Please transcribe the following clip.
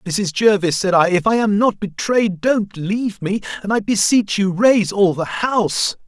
Mrs. Jervis, said I, if I am not betrayed, don't leave me, and I beseech you raise all the house.